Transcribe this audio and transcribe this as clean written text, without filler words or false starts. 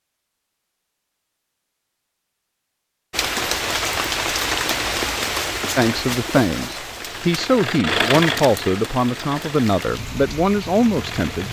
Thanks of the Thames. He so heaped one falsehood upon the top of another that one is almost tempted